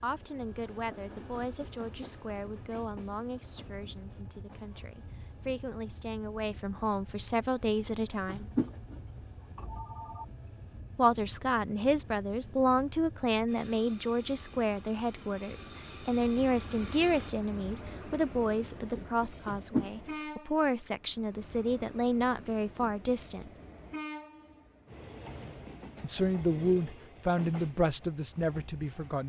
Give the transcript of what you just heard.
Often in good weather the boys of George's Square would go on long excursions into the country, frequently staying away from home for several days at a time. Walter Scott and his brothers belonged to a clan that made George's Square their headquarters, and their nearest and dearest enemies were the boys of the Cross Causeway, a poorer section of the city that lay not very far distant. Concerning the wound found in the breast of this never-to-be-forgotten